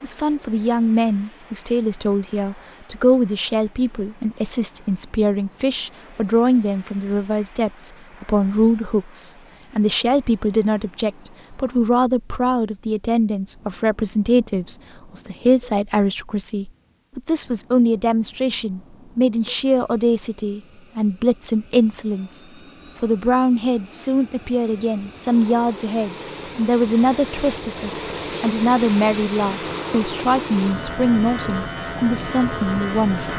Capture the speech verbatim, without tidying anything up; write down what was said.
It's fun for the young men, whose tale is told here, to go with the Shell people and assist in spearing fish or drawing them from the river's depths upon rude hooks. And the Shell people did not object, but were rather proud of the attendance of representatives of the hillside aristocracy. But this was only a demonstration, made in sheer audacity and blitzen insolence, for the brown head soon appeared again some yards ahead, and there was another twist of it, and another merry laugh. It was striking in spring and autumn, and was something more wonderful.